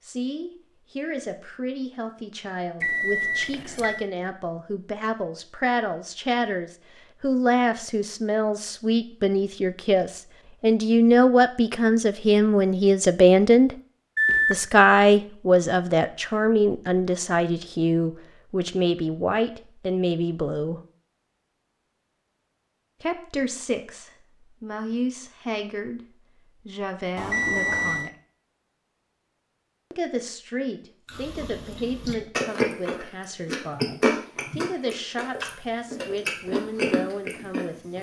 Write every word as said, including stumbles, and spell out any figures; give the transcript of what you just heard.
See, here is a pretty healthy child with cheeks like an apple, who babbles, prattles, chatters, who laughs, who smells sweet beneath your kiss. And do you know what becomes of him when he is abandoned? The sky was of that charming undecided hue, which may be white and may be blue. Chapter six. Marius Haggard, Javert Laconic. Think of the street. Think of the pavement covered with passers-by. Think of the shops past which women go and come with necklaces.